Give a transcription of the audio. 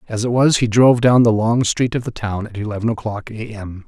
As it was, he drove down the long street of the town at 11 o'clock a.m.